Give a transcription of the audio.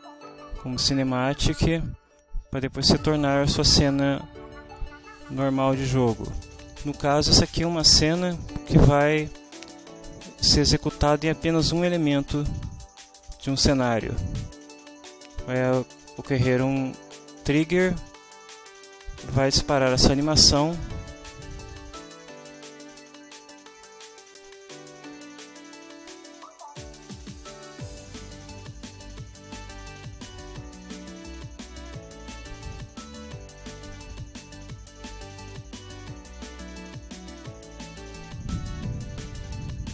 como Cinematic, para depois se tornar a sua cena normal de jogo. No caso, essa aqui é uma cena que vai ser executada em apenas um elemento de um cenário. Vai ocorrer um trigger, vai disparar essa animação.